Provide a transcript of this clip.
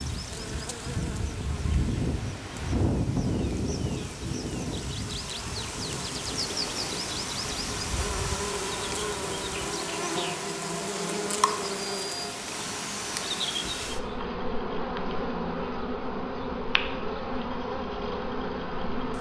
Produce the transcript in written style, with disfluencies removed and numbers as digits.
(no speech)